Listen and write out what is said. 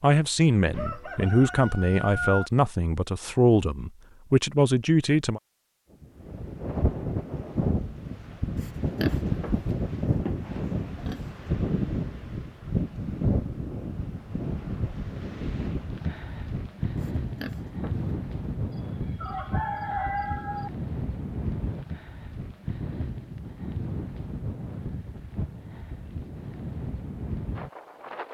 I have seen men in whose company I felt nothing but a thraldom, which it was a duty to my...